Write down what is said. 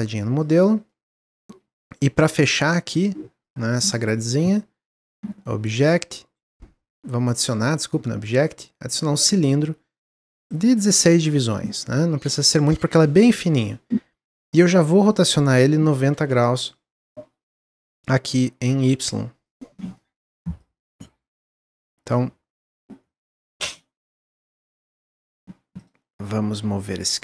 no modelo. E para fechar aqui, né, essa gradezinha, Object, vamos adicionar, desculpa, no Object, adicionar um cilindro de 16 divisões, né? Não precisa ser muito porque ela é bem fininha. E eu já vou rotacionar ele 90 graus aqui em Y. Então, vamos mover esse